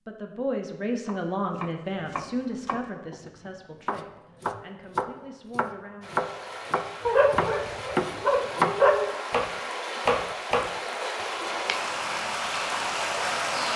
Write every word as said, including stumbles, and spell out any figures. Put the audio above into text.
But the boys racing along in advance soon discovered this successful trick and completely swarmed around him.